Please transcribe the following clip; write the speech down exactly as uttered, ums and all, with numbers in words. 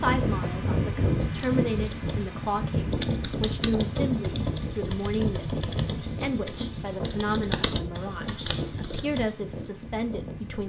five miles on the coast terminated in the Claw Cape, which loomed dimly through the morning mists, and which, by the phenomenon of the mirage, appeared as if suspended between